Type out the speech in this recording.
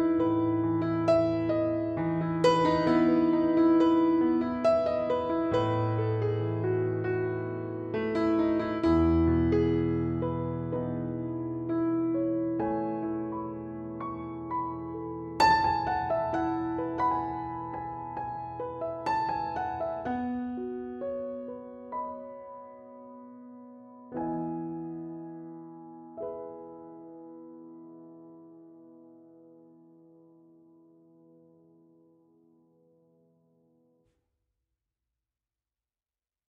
(no speech)